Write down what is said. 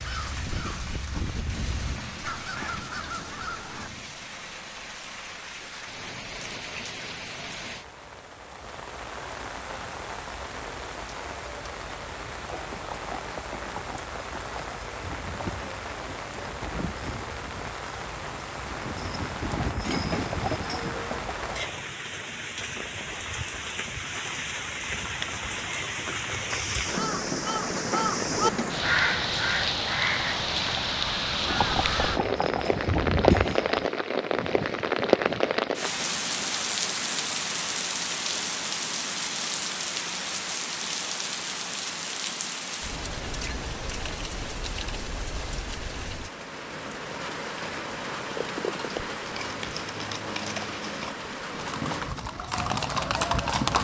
(no speech)